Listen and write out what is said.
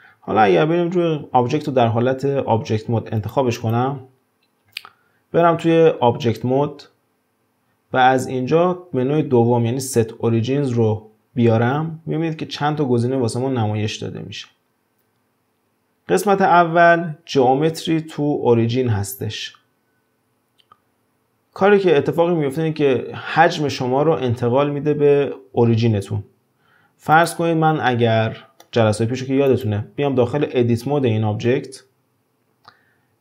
حالا اگر بریم توی آبجکت رو در حالت آبجکت مود انتخابش کنم، برم توی آبجکت مود و از اینجا منوی دوم یعنی set origins رو بیارم، می‌بینید که چند تا گزینه واسمون نمایش داده میشه. قسمت اول جیومتری تو اوریجین هستش. کاری که اتفاقی میفته اینه که حجم شما رو انتقال میده به اوریجینتون. فرض کنید من اگر جلسه پیشو که یادتونه بیام داخل ادیت مود این آبجکت،